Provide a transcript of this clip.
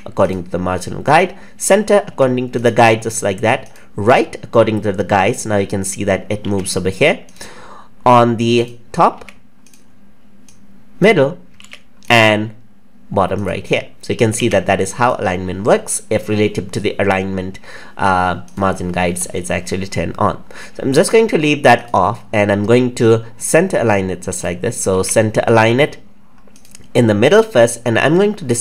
according to the marginal guide, center according to the guide, just like that, right according to the guides. Now you can see that it moves over here. On the top, middle, and bottom right here. So you can see that that is how alignment works if relative to the alignment margin guides is actually turned on. So I'm just going to leave that off, and I'm going to center align it just like this. So center align it in the middle first, and I'm going to